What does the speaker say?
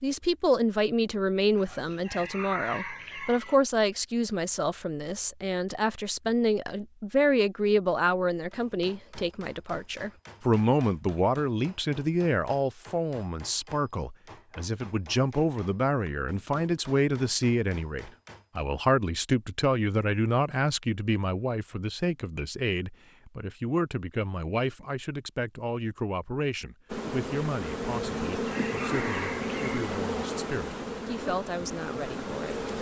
These people invite me to remain with them until tomorrow, but of course I excuse myself from this, and after spending a very agreeable hour in their company, take my departure. For a moment, the water leaps into the air, all foam and sparkle, as if it would jump over the barrier and find its way to the sea at any rate. I will hardly stoop to tell you that I do not ask you to be my wife for the sake of this aid, but if you were to become my wife, I should expect all your cooperation, with your money, possibly, but certainly with your warmest spirit. He felt I was not ready for it.